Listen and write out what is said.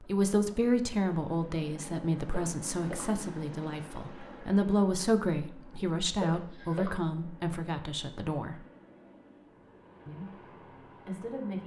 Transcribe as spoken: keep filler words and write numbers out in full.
It was those very terrible old days that made the present so excessively delightful, and the blow was so great, he rushed out, overcome, and forgot to shut the door. Instead of making